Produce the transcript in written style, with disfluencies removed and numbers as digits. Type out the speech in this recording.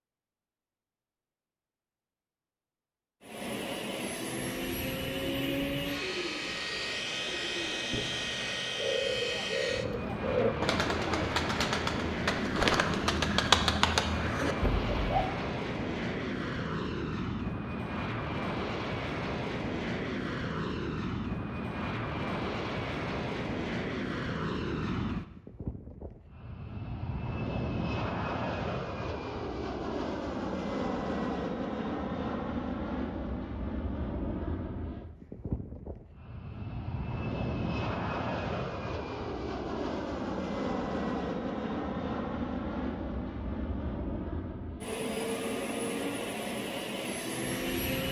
(no speech)